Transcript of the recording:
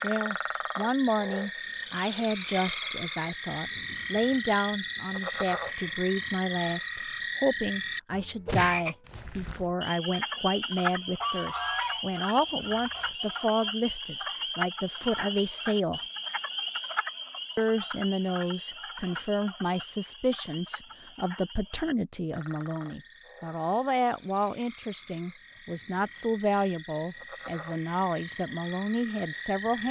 Well, one morning I had just as I thought, lain down on the deck to breathe my last, hoping I should die before I went quite mad with thirst, when all at once the fog lifted like the foot of a sail. In the nose confirmed my suspicions of the paternity of Maloney. But all that, while interesting, was not so valuable as the knowledge that Maloney had several